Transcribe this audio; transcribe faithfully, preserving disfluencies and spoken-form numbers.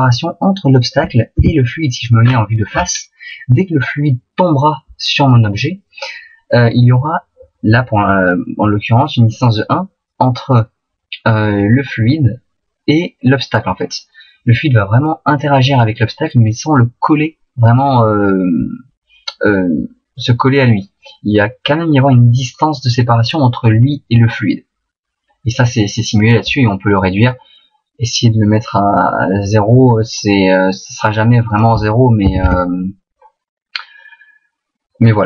entre l'obstacle et le fluide. Si je me mets en vue de face, dès que le fluide tombera sur mon objet, euh, il y aura là, pour, euh, en l'occurrence, une distance de un entre euh, le fluide et l'obstacle en fait. Le fluide va vraiment interagir avec l'obstacle, mais sans le coller, vraiment euh, euh, se coller à lui. Il y a quand même y avoir une distance de séparation entre lui et le fluide. Et ça, c'est simulé là-dessus et on peut le réduire. Essayer de le mettre à zéro, c'est, euh, ce sera jamais vraiment zéro, mais euh, mais voilà.